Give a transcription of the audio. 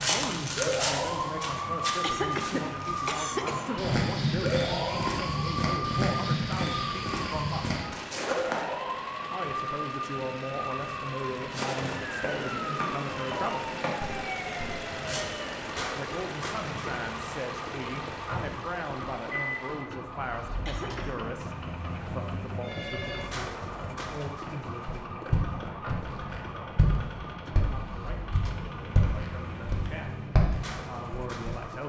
Millions of people are going to make my first trip of only 250,000 miles or 1,428,400,000 feet from Mars. I suppose that you are more or less familiar with the magnetic field of interplanetary travel. The golden sunshine, said he, only browned by the ambrosial fire of Epicurus, interrupted the boss with his old English. Not great, but better than the cat. I warn you myself.